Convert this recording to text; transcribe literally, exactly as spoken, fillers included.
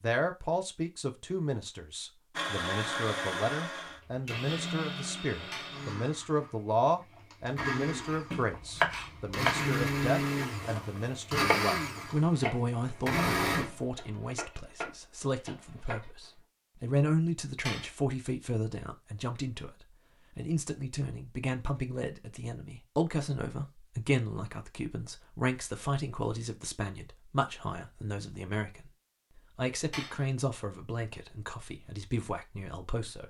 There, Paul speaks of two ministers, the minister of the letter and the minister of the Spirit, the minister of the law and the minister of grace, the minister of death and the minister of life. When I was a boy, I thought they fought in waste places, selected for the purpose. They ran only to the trench forty feet further down and jumped into it, and instantly turning, began pumping lead at the enemy. Old Casanova, again like other Cubans, ranks the fighting qualities of the Spaniard much higher than those of the American. I accepted Crane's offer of a blanket and coffee at his bivouac near El Poso,